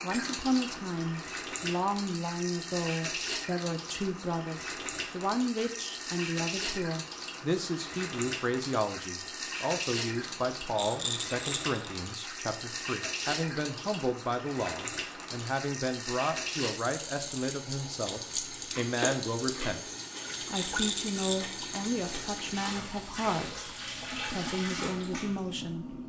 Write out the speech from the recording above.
Once upon a time, long, long ago, there were two brothers, the one rich and the other poor. This is Hebrew phraseology, also used by Paul in 2 Corinthians chapter 3. Having been humbled by the law, and having been brought to a right estimate of himself, a man will repent. I think you know only of such men as have hearts, pressing his own with emotion.